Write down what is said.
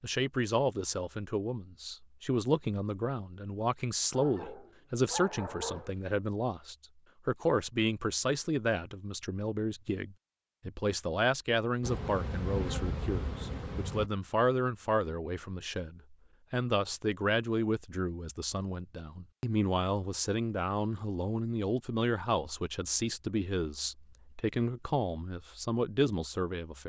The shape resolved itself into a woman's. She was looking on the ground, and walking slowly, as if searching for something that had been lost, her course being precisely that of Mr. Melbury's gig. They placed the last gatherings of bark and rose for the cures, which led them farther and farther away from the shed, and thus they gradually withdrew as the sun went down. He meanwhile was sitting down alone in the old familiar house which had ceased to be his, taking a calm, if somewhat dismal survey of affairs.